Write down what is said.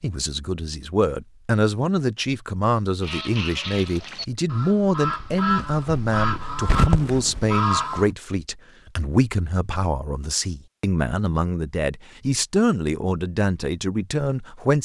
He was as good as his word, and as one of the chief commanders of the English navy, he did more than any other man to humble Spain's great fleet and weaken her power on the sea. Man among the dead, he sternly ordered Dante to return whence